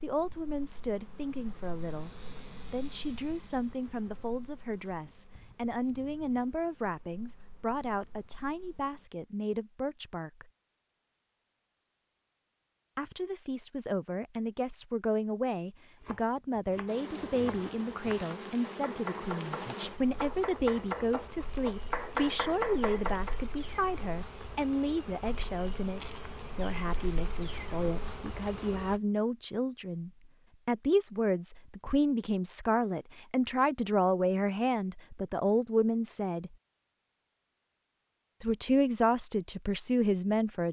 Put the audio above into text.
The old woman stood thinking for a little. Then she drew something from the folds of her dress, and undoing a number of wrappings, brought out a tiny basket made of birch bark. After the feast was over and the guests were going away, the godmother laid the baby in the cradle and said to the queen, "Whenever the baby goes to sleep, be sure you lay the basket beside her and leave the eggshells in it. Your happiness is spoiled because you have no children." At these words, the queen became scarlet and tried to draw away her hand, but the old woman said, "Were too exhausted to pursue his men for a